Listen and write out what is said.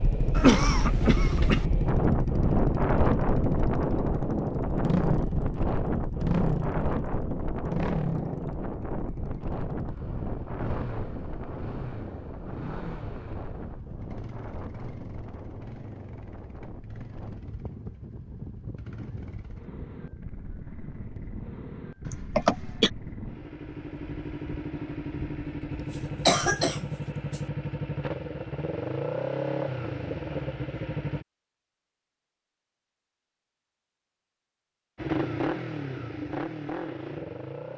(no speech)